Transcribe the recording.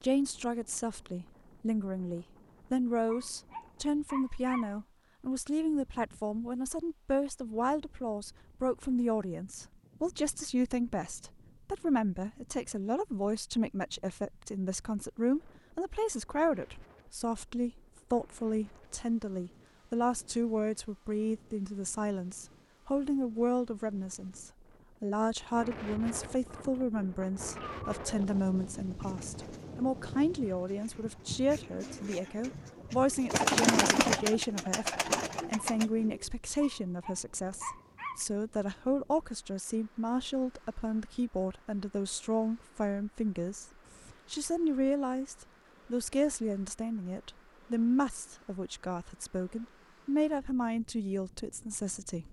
Jane struck it softly, lingeringly, then rose, turned from the piano, and was leaving the platform when a sudden burst of wild applause broke from the audience. "Well, just as you think best. But remember, it takes a lot of voice to make much effect in this concert room, and the place is crowded." Softly, thoughtfully, tenderly, the last 2 words were breathed into the silence, holding a world of reminiscence, a large-hearted woman's faithful remembrance of tender moments in the past. A more kindly audience would have cheered her to the echo, voicing its generous appreciation of her effort and sanguine expectation of her success, so that a whole orchestra seemed marshalled upon the keyboard under those strong, firm fingers. She suddenly realized, though scarcely understanding it, the must of which Garth had spoken, and made up her mind to yield to its necessity.